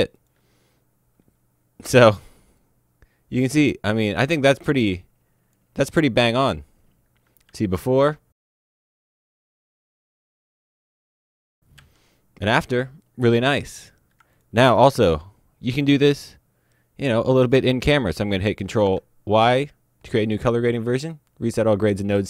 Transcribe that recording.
it. So you can see, I mean, I think that's pretty bang on. See before and after, really nice. Now also, you can do this, you know, a little bit in camera. So I'm going to hit Control Y to create a new color grading version, reset all grades and nodes